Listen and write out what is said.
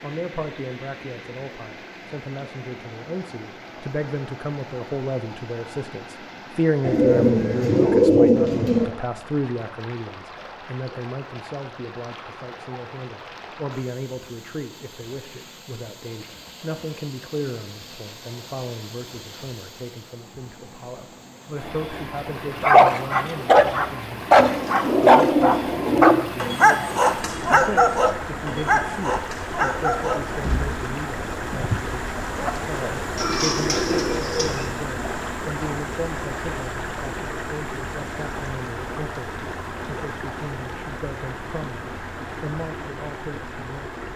Homeopathy and Brachiotes at Olpine sent a messenger to the Unsi to beg them to come with their whole levy to their assistance, fearing that the army of Eurylochus might not be able to pass through the Acarnanians, and that they might themselves be obliged to fight single-handed, or be unable to retreat, if they wished it, without danger. Nothing can be clearer on this point than the following verses of Homer taken from the hymn to Apollo. But if folks who happen to have